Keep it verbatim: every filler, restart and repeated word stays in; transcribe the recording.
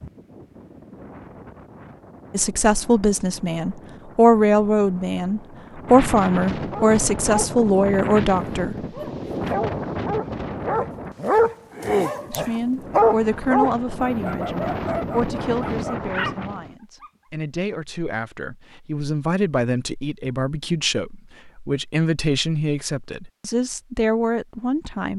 A successful businessman, or railroad man, or farmer, or a successful lawyer or doctor. Or the colonel of a fighting regiment, or to kill grizzly bears and lions. And a day or two after, he was invited by them to eat a barbecued shoat, which invitation he accepted. There were at one time